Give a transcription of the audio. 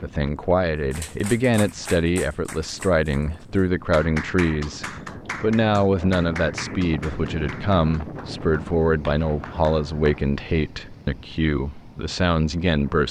The thing quieted. It began its steady, effortless striding through the crowding trees, but now with none of that speed with which it had come, spurred forward by Norhala's awakened hate. A cue. The sounds again burst